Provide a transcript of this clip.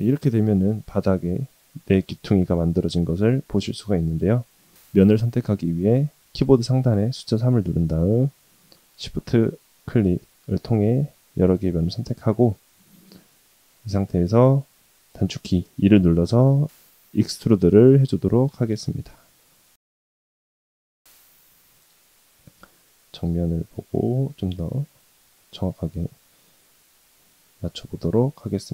이렇게 되면은 바닥에 네 귀퉁이가 만들어진 것을 보실 수가 있는데요. 면을 선택하기 위해 키보드 상단에 숫자 3을 누른 다음 Shift 클릭을 통해 여러 개의 면을 선택하고 이 상태에서 단축키 2를 눌러서 익스트루드를 해주도록 하겠습니다. 정면을 보고 좀 더 정확하게 맞춰보도록 하겠습니다.